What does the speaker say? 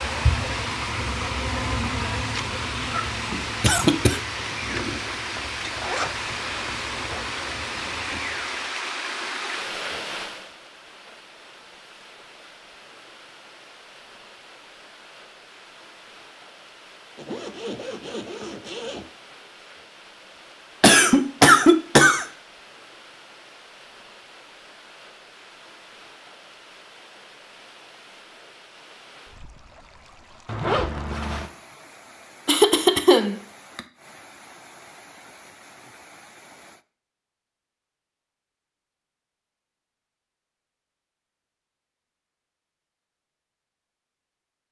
(no speech)